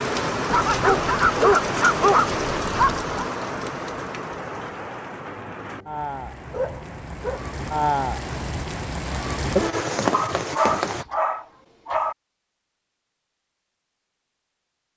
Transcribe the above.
(no speech)